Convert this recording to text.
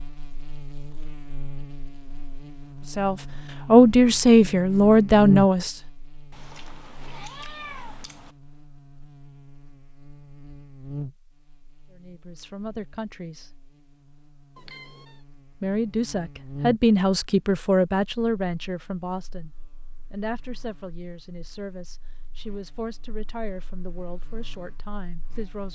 Self. O dear Saviour, Lord, thou knowest. Their neighbors from other countries. Mary Dusak had been housekeeper for a bachelor rancher from Boston, and after several years in his service, she was forced to retire from the world for a short time. His rosary.